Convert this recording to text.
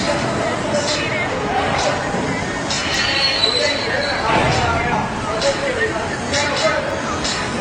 (no speech)